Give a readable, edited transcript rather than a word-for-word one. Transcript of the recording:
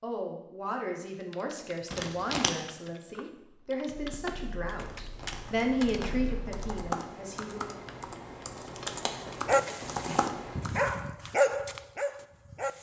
Oh, water is even more scarce than wine, your Excellency. There has been such a drought." Then he entreated Peppino, as he would